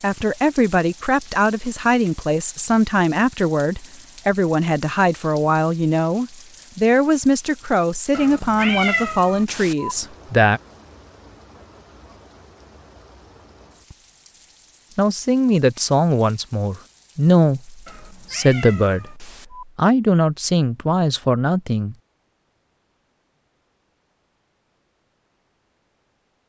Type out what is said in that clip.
After everybody crept out of his hiding place some time afterward, everyone had to hide for a while, you know, there was Mr. Crow sitting upon one of the fallen trees. Now sing me that song once more. No, said the bird. I do not sing twice for nothing.